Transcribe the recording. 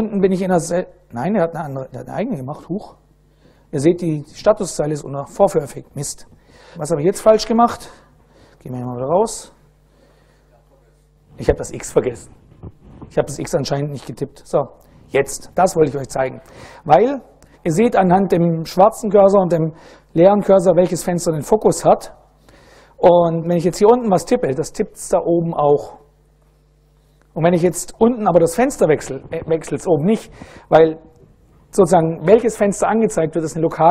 bin ich in der... Nein, er hat eine eigene gemacht. Huch. Ihr seht, die Statuszeile ist unter Vorführeffekt. Mist. Was habe ich jetzt falsch gemacht? Gehen wir mal wieder raus. Ich habe das X vergessen. Ich habe das X anscheinend nicht getippt. So, jetzt. Das wollte ich euch zeigen. Weil ihr seht anhand dem schwarzen Cursor und dem leeren Cursor, welches Fenster den Fokus hat. Und wenn ich jetzt hier unten was tippe, das tippt es da oben auch. Und wenn ich jetzt unten aber das Fenster wechsle es oben nicht, weil sozusagen welches Fenster angezeigt wird, ist eine lokale